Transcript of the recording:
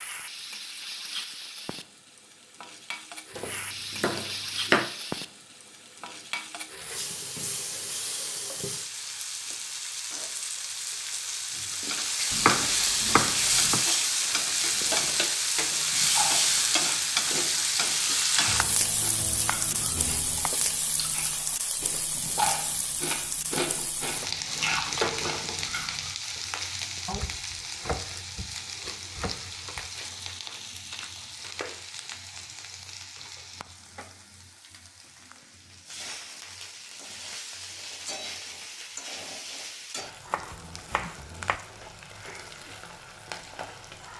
(no speech)